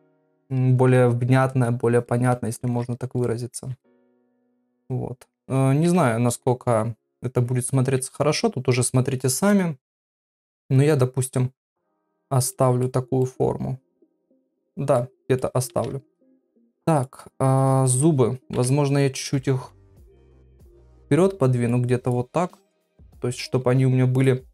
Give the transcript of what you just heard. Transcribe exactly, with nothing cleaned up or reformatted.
более внятное, более понятное, если можно так выразиться. Вот. Не знаю, насколько это будет смотреться хорошо, тут уже смотрите сами. Но я, допустим, оставлю такую форму. Да, это оставлю. Так, а зубы. Возможно, я чуть-чуть их вперед подвину, где-то вот так. То есть, чтобы они у меня были